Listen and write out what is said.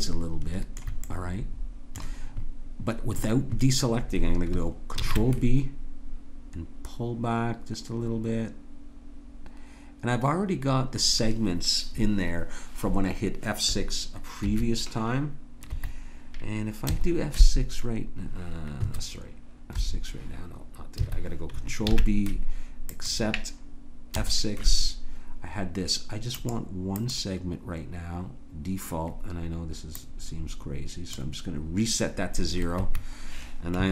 a little bit, all right? But without deselecting, I'm going to go Control B and pull back just a little bit. And I've already got the segments in there from when I hit F6 a previous time. And if I do F6 right, sorry, F6 right now, no, not there. I got to go Control B, accept F6. I had this. I just want one segment right now, default, and I know this seems crazy, so I'm just going to reset that to 0. And